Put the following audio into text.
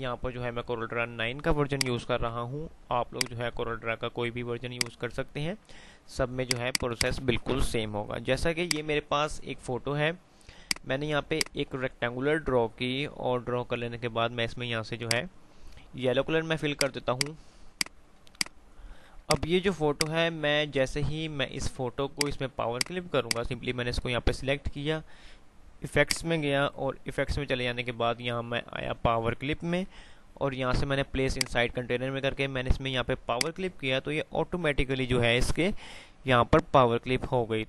यहाँ पर जो है मैं CorelDRAW 9 का वर्जन यूज़ कर रहा हूँ। आप लोग जो है CorelDRAW का कोई भी वर्जन यूज़ कर सकते हैं, सब में जो है प्रोसेस बिल्कुल सेम होगा। जैसा कि ये मेरे पास एक फ़ोटो है, मैंने यहाँ पे एक रेक्टेंगुलर ड्रॉ की और ड्रॉ कर लेने के बाद मैं इसमें यहाँ से जो है येलो कलर में फिल कर देता हूँ। अब ये जो फ़ोटो है, मैं जैसे ही मैं इस फ़ोटो को इसमें पावर क्लिप करूँगा, सिंपली मैंने इसको यहाँ पे सिलेक्ट किया, इफ़ेक्ट्स में गया और इफ़ेक्ट्स में चले जाने के बाद यहाँ मैं आया पावर क्लिप में और यहाँ से मैंने प्लेस इनसाइड कंटेनर में करके मैंने इसमें यहाँ पे पावर क्लिप किया, तो ये ऑटोमेटिकली जो है इसके यहाँ पर पावर क्लिप हो गई।